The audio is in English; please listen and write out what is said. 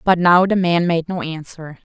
But now the man made no answer.